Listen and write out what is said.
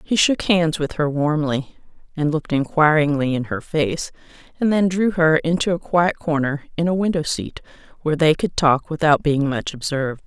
He shook hands with her warmly and looked inquiringly in her face, and then drew her into a quiet corner in a window seat where they could talk without being much observed.